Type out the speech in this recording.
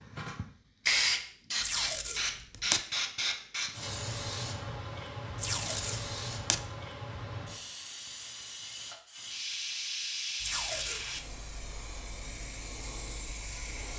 (no speech)